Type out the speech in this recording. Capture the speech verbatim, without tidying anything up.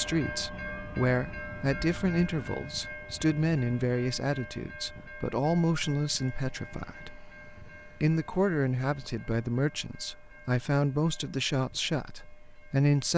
streets, where, at different intervals, stood men in various attitudes, but all motionless and petrified. In the quarter inhabited by the merchants, I found most of the shops shut, and in